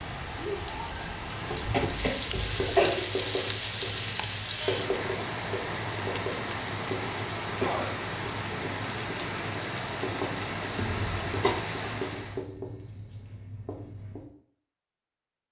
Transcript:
(no speech)